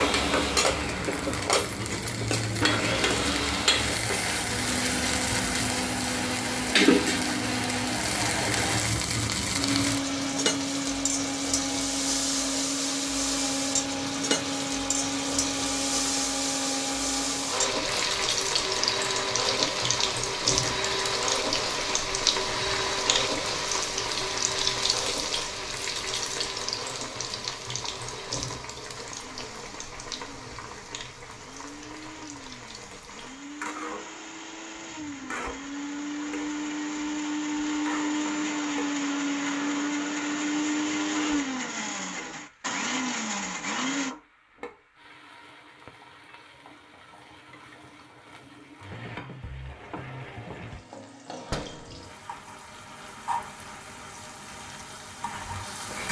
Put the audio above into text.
(no speech)